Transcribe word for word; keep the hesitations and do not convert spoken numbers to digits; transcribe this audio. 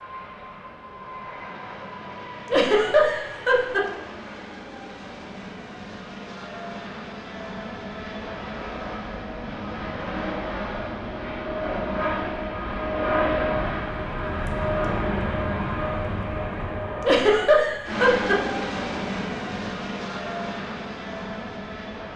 (no speech)